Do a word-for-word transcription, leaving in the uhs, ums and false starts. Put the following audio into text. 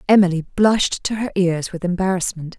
Emily blushed to her ears with embarrassment.